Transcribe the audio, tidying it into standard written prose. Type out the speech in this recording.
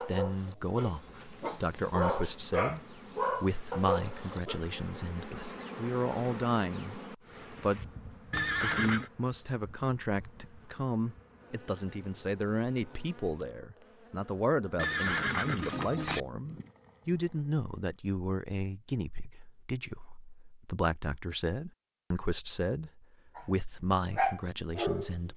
Then go along, Dr. Arnquist said, with my congratulations and blessing. We are all dying, but if you must have a contract to come... It doesn't even say there are any people there. Not a word about any kind of life form. You didn't know that you were a guinea pig, did you? The Black Doctor said. Arnquist said, with my congratulations and